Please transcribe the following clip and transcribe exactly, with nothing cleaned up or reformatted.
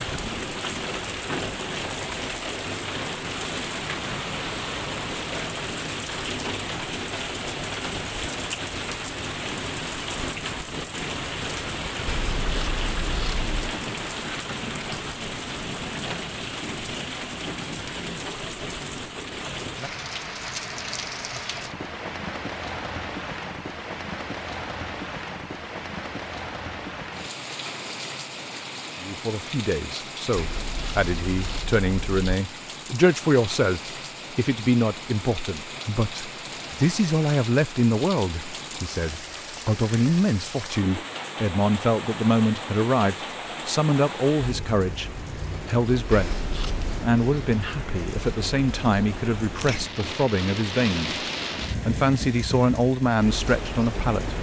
For a few days, so, added he, turning to Renee, judge for yourself, if it be not important. But this is all I have left in the world, he said, out of an immense fortune. Edmond felt that the moment had arrived, summoned up all his courage, held his breath, and would have been happy if at the same time he could have repressed the throbbing of his veins, and fancied he saw an old man stretched on a pallet,